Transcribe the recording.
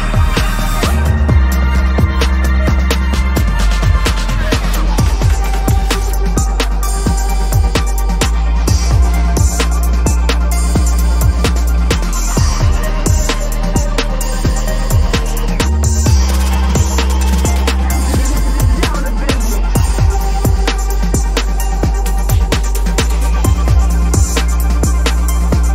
(no speech)